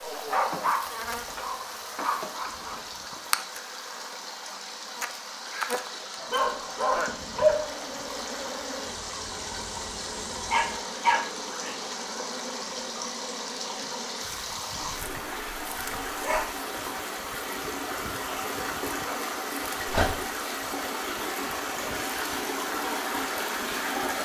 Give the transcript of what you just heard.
(no speech)